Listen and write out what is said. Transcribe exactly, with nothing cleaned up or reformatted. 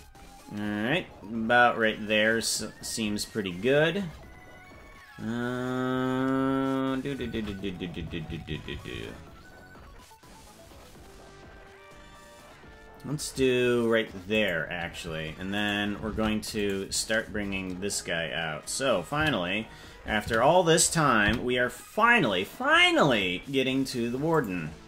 Alright, about right there seems pretty good. Uh, do, do, do, do, do, do, do, do, do, do. Let's do right there, actually. And then we're going to start bringing this guy out. So, finally, after all this time, we are finally, finally getting to the Warden.